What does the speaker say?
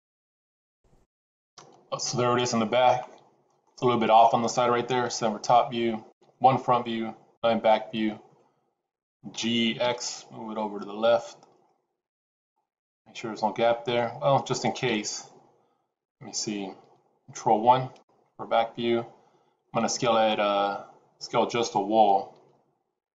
So there it is in the back. It's a little bit off on the side right there. So we're top view, 1 front view, 9 back view. GX, move it over to the left. Make sure there's no gap there. Well, just in case. Let me see. Control 1 for back view. I'm going to scale just a wall.